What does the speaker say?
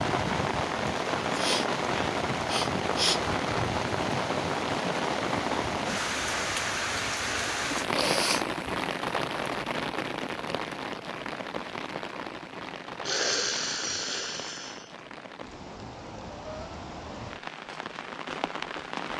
(no speech)